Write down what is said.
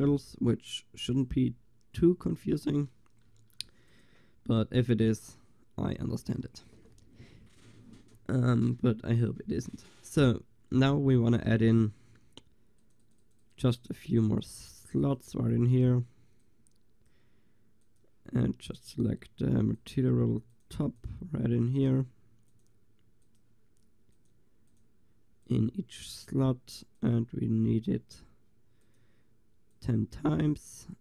titles, which shouldn't be too confusing, but if it is, I understand it. But I hope it isn't. So now we want to add in just a few more slots right in here, and just select the material top right in here in each slot, and we need it 10 times,